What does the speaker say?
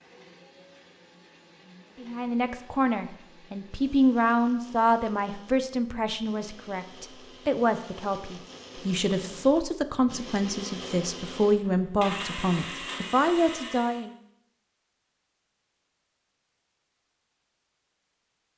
behind the next corner, and peeping round saw that my first impression was correct. It was the Kelpie. You should have thought of the consequences of this before you embarked upon it. If I were to die